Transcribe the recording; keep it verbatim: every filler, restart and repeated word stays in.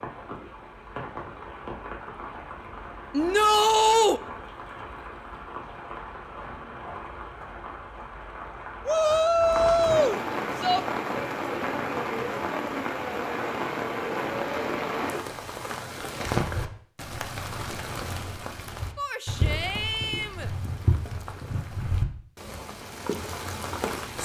No! Woo! So for shame.